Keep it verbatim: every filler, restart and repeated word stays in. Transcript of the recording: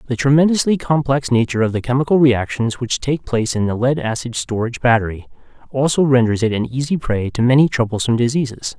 The tremendously complex nature of the chemical reactions which take place in the lead-acid storage battery also renders it an easy prey to many troublesome diseases.